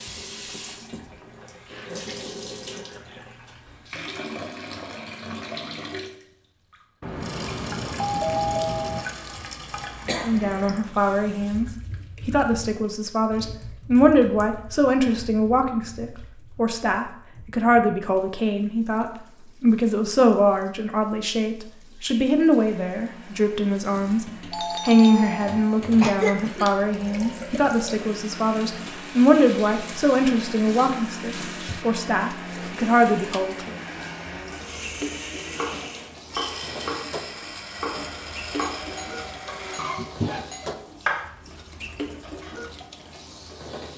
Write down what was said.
Looking down on her floury hands, he thought the stick was his father's, and wondered why so interesting a walking stick, or staff, it could hardly be called a cane, he thought, because it was so large and oddly shaped, should be hidden away there, drooped in his arms. Hanging her head and looking down on her floury hands, he thought the stick was his father's, and wondered why so interesting a walking stick, or staff, it could hardly be called a cane.